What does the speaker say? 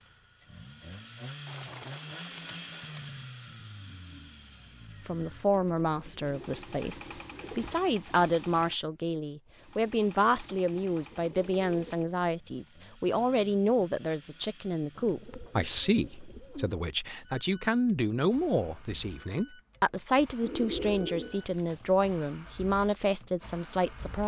from the former master of this place. Besides, added Marshall gaily, we have been vastly amused by Bibiaine's anxieties. We already know that there's a chicken in the coop. I see, said the witch, that you can do no more this evening. At the sight of the two strangers seated in his drawing-room, he manifested some slight surprise.